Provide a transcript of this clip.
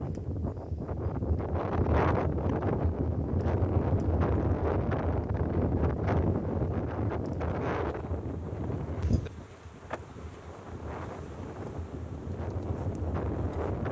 (no speech)